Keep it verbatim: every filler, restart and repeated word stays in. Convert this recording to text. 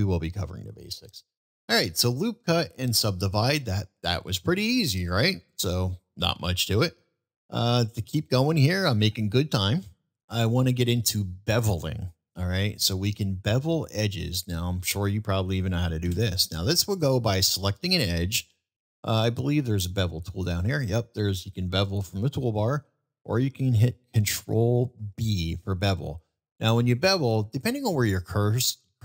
we will be covering the basics. All right, so loop cut and subdivide, that, that was pretty easy, right? So not much to it. Uh, to keep going here, I'm making good time. I want to get into beveling. All right, so we can bevel edges. Now, I'm sure you probably even know how to do this. Now, this will go by selecting an edge. Uh, I believe there's a bevel tool down here. Yep, there's, you can bevel from the toolbar, or you can hit Control B for bevel. Now, when you bevel, depending on where your cursor